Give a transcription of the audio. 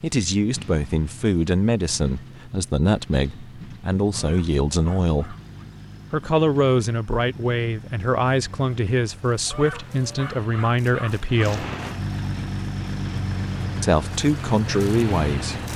It is used both in food and medicine, as the nutmeg, and also yields an oil. Her color rose in a bright wave, and her eyes clung to his for a swift instant of reminder and appeal. Out two contrary ways,